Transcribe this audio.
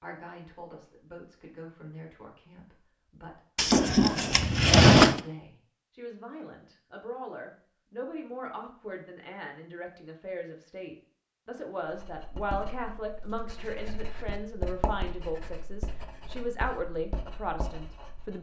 Our guide told us that boats could go from there to our camp, but all day. She was violent, a brawler, nobody more awkward than Anne in directing affairs of state. Thus it was that, while a Catholic amongst her intimate friends and the refined of both sexes, she was outwardly a Protestant. For the